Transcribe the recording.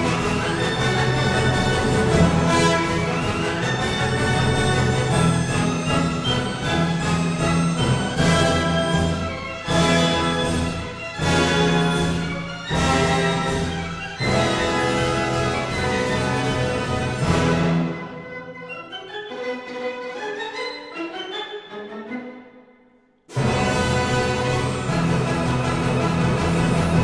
(no speech)